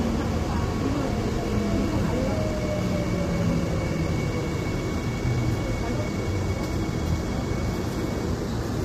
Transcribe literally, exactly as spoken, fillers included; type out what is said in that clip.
(no speech)